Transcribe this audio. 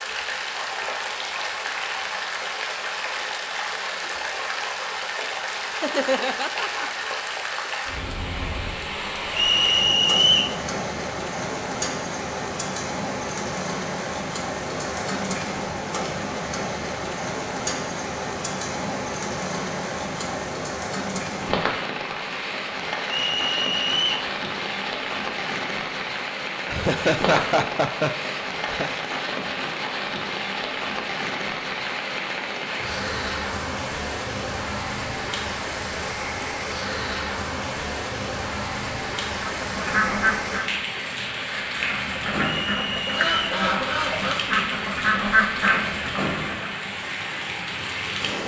(no speech)